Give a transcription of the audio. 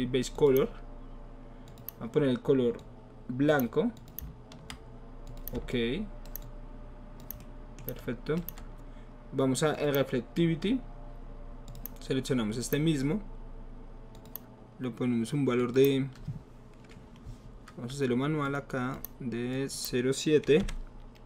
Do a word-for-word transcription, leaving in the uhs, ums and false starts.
base color, vamos a poner el color blanco. Ok, perfecto. Vamos a el reflectivity, seleccionamos este mismo, lo ponemos un valor de, vamos a hacerlo manual acá, de cero punto siete.